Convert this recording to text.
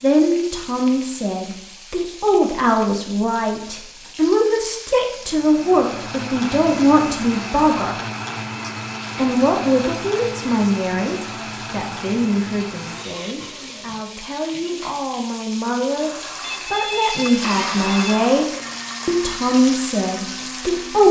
Then Tommy said the old owl was right, and we must stick to the work if we don't want to be boggart. And what would it needs, my Mary? That thing you heard them say. I'll tell you all, my mother, but let me have my way. And Tommy said the old